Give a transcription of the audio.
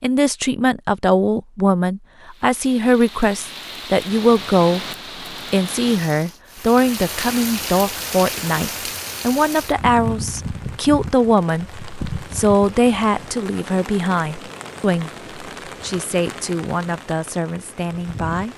In this treatment of the old woman, I see her request that you will go and see her during the coming dark fortnight, and one of the arrows killed the woman, so they had to leave her behind. Swing, she said to one of the servants standing by.